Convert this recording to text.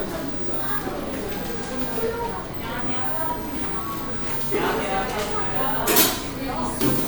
(no speech)